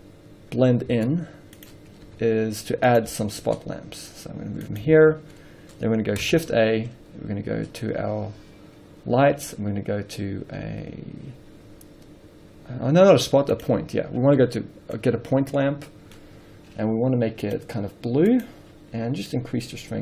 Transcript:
blend in is to add some spot lamps. So I'm going to move them here. Then we're going to go Shift A. We're going to go to our lights. I'm going to go to not a spot, a point. Yeah, we want to go to get a point lamp, and we want to make it kind of blue, and just increase the strength.